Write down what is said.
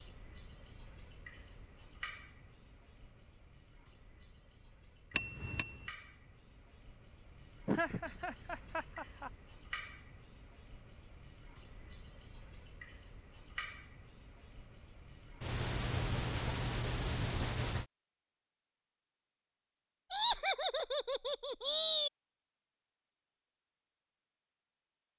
(no speech)